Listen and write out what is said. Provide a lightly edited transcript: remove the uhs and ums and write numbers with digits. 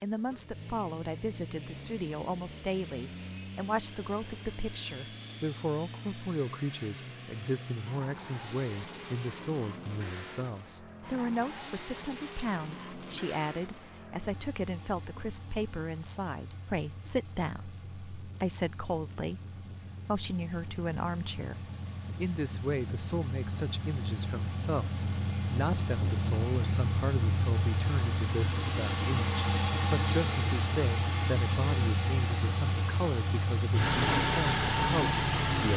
In the months that followed, I visited the studio almost daily and watched the growth of the picture. Therefore all corporeal creatures exist in a more excellent way in the soul than we ourselves. There are notes for £600, she added, as I took it and felt the crisp paper inside. Pray, sit down, I said coldly, motioning her to an armchair. In this way the soul makes such images from itself, not that the soul or some part of the soul be turned into this or that image, but just as we say that a body is made into something colored because of its being formed of color, we